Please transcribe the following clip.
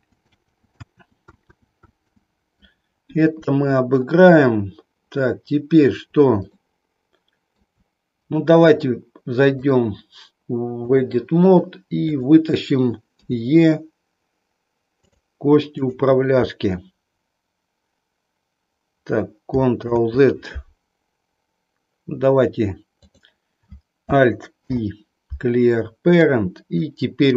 Это мы обыграем. Так, теперь что? Ну, давайте зайдем в Edit Mode и вытащим Е кости управляшки. Так, Ctrl-Z. Давайте Alt-P Clear Parent. И теперь